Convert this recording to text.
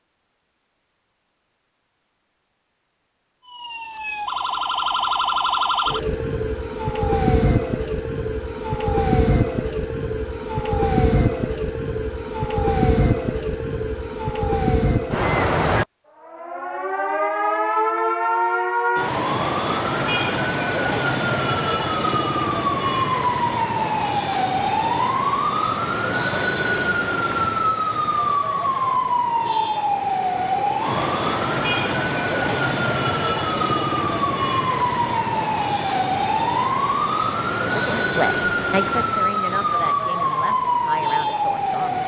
The chicken split. I expect there ain't enough of that gingham left to tie around a sore thumb.